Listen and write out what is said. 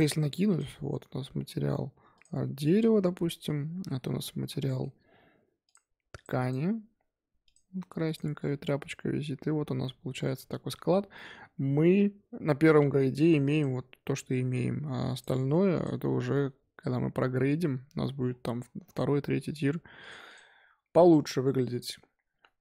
Если накинуть, вот у нас материал дерева, допустим, это у нас материал ткани, красненькая тряпочка висит, и вот у нас получается такой склад. Мы на первом грейде имеем вот то, что имеем, а остальное это уже, когда мы прогрейдим, у нас будет там 2-3 тир получше выглядеть.